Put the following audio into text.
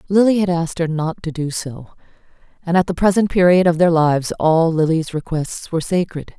Lily had asked her not to do so, and at the present period of their lives all Lily's requests were sacred.